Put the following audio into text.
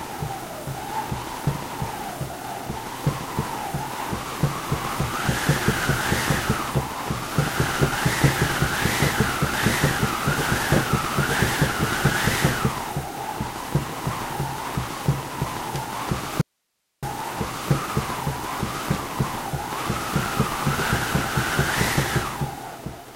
(no speech)